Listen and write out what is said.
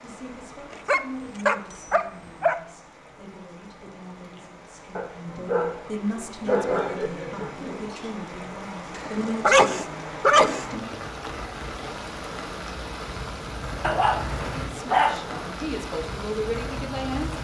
See, the they must hands what they can have, but they train Smash. He is supposed to know the ready we can lay hands.